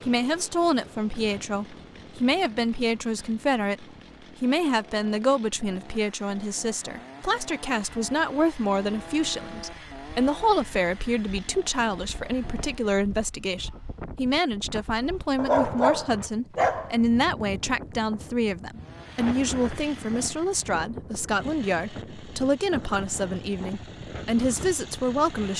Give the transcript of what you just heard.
He may have stolen it from Pietro. He may have been Pietro's confederate. He may have been the go-between of Pietro and his sister. Plaster cast was not worth more than a few shillings, and the whole affair appeared to be too childish for any particular investigation. He managed to find employment with Morse Hudson, and in that way tracked down 3 of them. An unusual thing for Mr. Lestrade, of Scotland Yard, to look in upon us of an evening, and his visits were welcome to